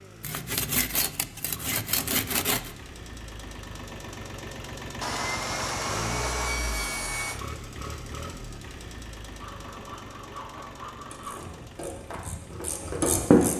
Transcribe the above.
(no speech)